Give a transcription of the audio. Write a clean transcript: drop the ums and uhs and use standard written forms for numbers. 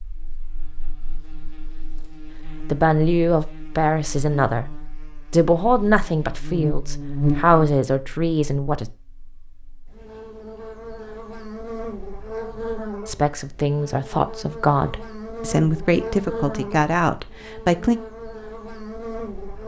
The banlieue of Paris is another. They behold nothing but fields, houses, or trees, and what specks of things are thoughts of God. And with great difficulty got out by clinking